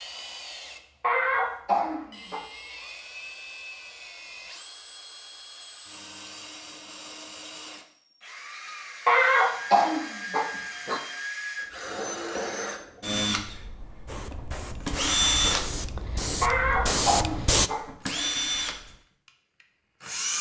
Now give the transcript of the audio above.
(no speech)